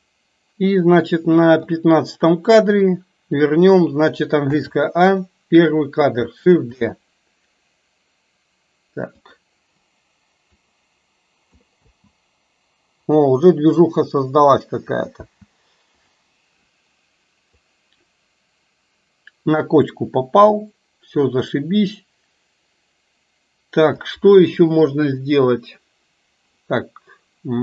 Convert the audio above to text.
И, значит, на 15 кадре вернем, значит, английское А, первый кадр, Shift D. Так. О, уже движуха создалась какая-то. На кочку попал. Все, зашибись. Так, что еще можно сделать? Так.